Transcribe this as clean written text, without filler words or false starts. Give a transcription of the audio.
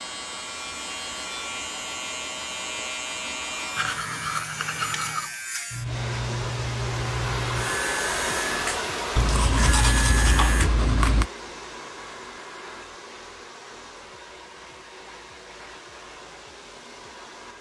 (no speech)